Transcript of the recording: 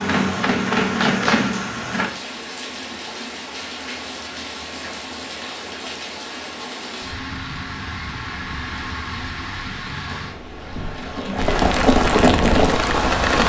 (no speech)